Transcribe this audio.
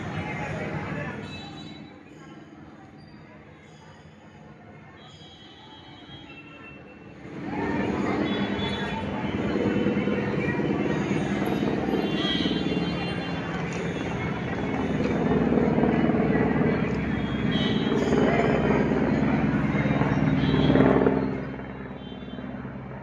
(no speech)